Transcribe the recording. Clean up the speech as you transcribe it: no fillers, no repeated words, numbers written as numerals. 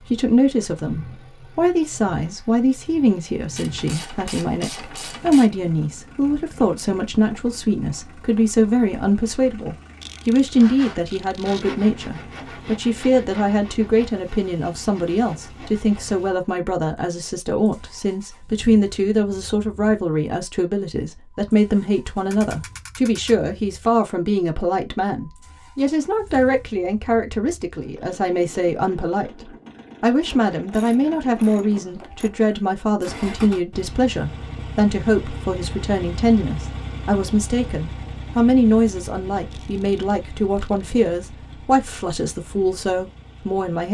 She took notice of them. "Why these sighs? Why these heavings here?" said she, patting my neck. "Oh, my dear niece, who would have thought so much natural sweetness could be so very unpersuadable?" He wished indeed that he had more good nature, but she feared that I had too great an opinion of somebody else to think so well of my brother as a sister ought, since between the two there was a sort of rivalry as to abilities that made them hate one another. To be sure, he's far from being a polite man, yet is not directly and characteristically, as I may say, unpolite. I wish, madam, that I may not have more reason to dread my father's continued displeasure than to hope for his returning tenderness. I was mistaken. How many noises unlike be made like to what one fears? Why flutters the fool so? More in my head